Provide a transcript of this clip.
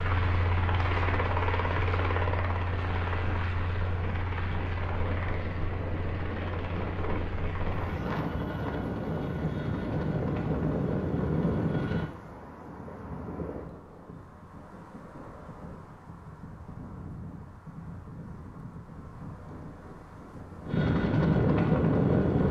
(no speech)